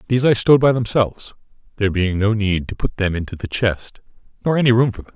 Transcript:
These I stowed by themselves, there being no need to put them into the chest, nor any room for them.